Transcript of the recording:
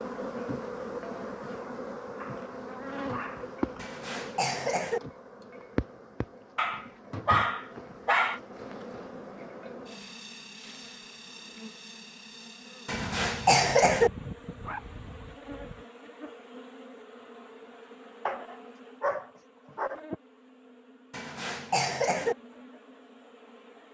(no speech)